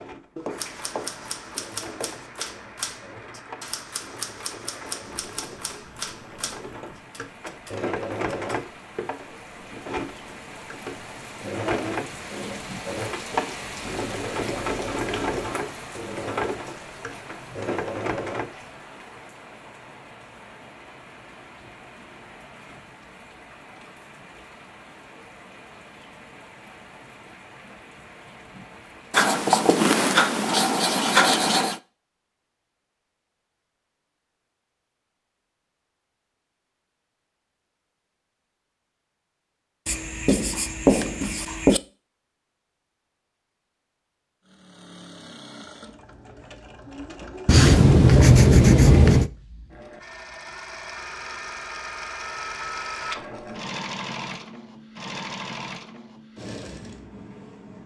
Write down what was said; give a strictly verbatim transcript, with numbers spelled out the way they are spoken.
(no speech)